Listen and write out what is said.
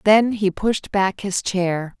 Then he pushed back his chair.